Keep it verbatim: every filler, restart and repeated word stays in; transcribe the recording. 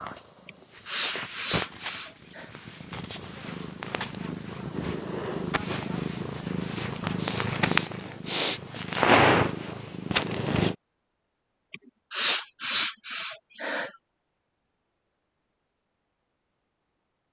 (no speech)